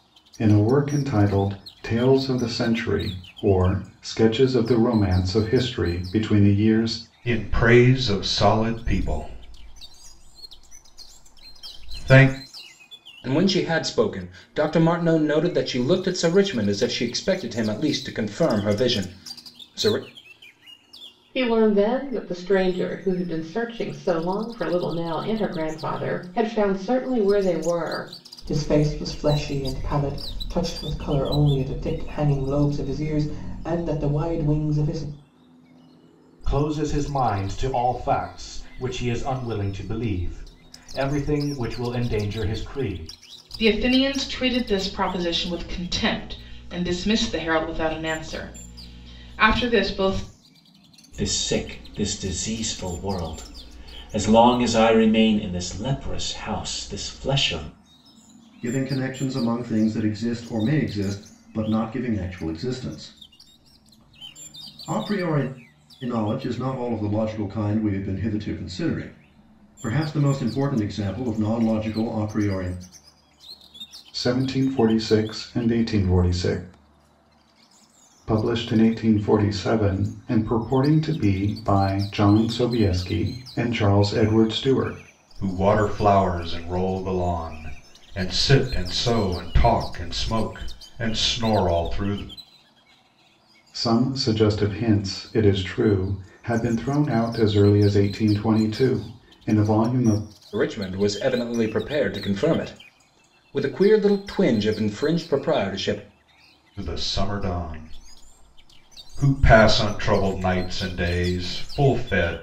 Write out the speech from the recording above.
In a work entitled Tales of the Century, or Sketches of the Romance of History between the Years in Praise of Solid People. And when she had spoken, Dr. Martineau noted that she looked at Sir Richmond as if she expected him at least to confirm her vision. He learned then that the stranger, who had been searching so long for little Nell and her grandfather, had found certainly where they were. His face was fleshy and pallid, touched with colour only at the thick hanging lobes of his ears and at the wide wings of his... Closes his mind to all facts which he is unwilling to believe, everything which will endanger his creed. The Athenians treated this proposition with contempt and dismissed the herald without an answer. After this, both this sick, this diseaseful world, as long as I remain in this leprous house, this flesh of... Giving connections among things that exist or may exist, but not giving actual existence. A priori knowledge is not all of the logical kind we have been hitherto considering. Perhaps the most important example of non-logical a priori. 1746 and 1846. Published in 1847 and purporting to be by John Sobieski and Charles Edward Stewart, who water flowers and roll the lawn, and sit and sew and talk and smoke and snore all through them. Some suggestive hints, it is true, had been thrown out as early as 1822 in a volume of... Richmond was evidently prepared to confirm it, with a queer little twinge of infringed proprietorship. The summer dawn, who pass untroubled nights and days, full fed,